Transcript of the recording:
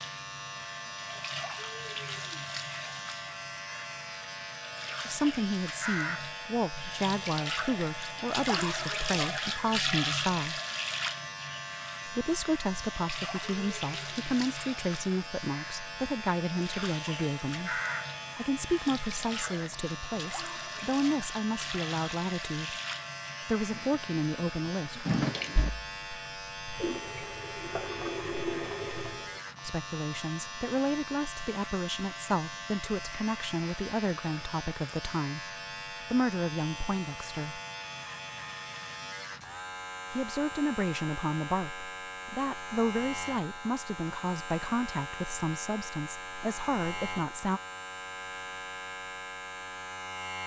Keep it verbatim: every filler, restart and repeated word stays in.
Something he had seen, wolf, jaguar, cougar, or other beast of prey, it caused him to sigh. With this grotesque apostrophe to himself, he commenced retracing the footmarks that had guided him to the edge of the opening. I can speak more precisely as to the place, though in this I must be allowed latitude. There was a forking in the open list, speculations that related less to the apparition itself than to its connection with the other grand topic of the time the murder of young Poindexter. He observed an abrasion upon the bark. That, though very slight, must have been caused by contact with some substance, as hard, if not sound,